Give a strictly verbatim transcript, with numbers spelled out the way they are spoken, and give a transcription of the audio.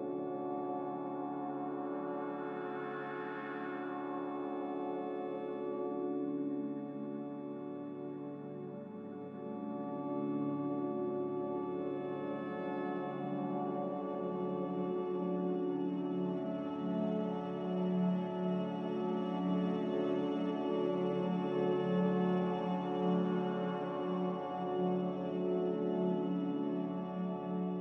(no speech)